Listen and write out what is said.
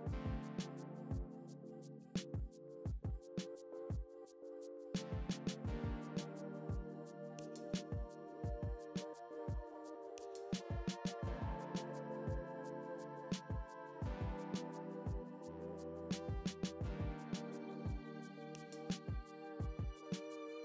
(no speech)